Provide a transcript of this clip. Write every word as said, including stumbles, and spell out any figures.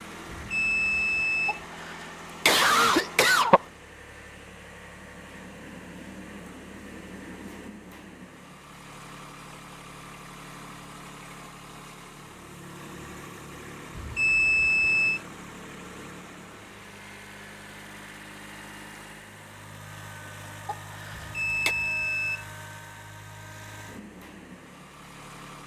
(no speech)